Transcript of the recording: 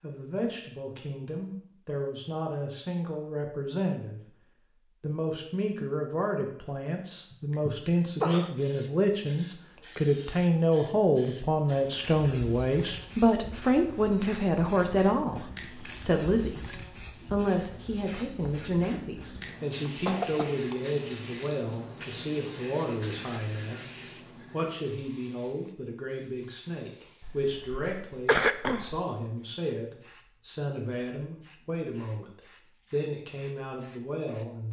of the vegetable kingdom, there was not a single representative. The most meager of Arctic plants, the most insignificant of lichens, could obtain no hold upon that stony waste. But Frank wouldn't have had a horse at all, said Lizzie, unless he had taken Mr. Nappy's. As he peeped over the edge of the well to see if the water was high enough, what should he behold but a great big snake, which directly it saw him said, "Son of Adam, wait a moment." Then it came out of the well and